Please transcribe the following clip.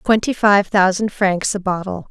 25,000 francs a bottle.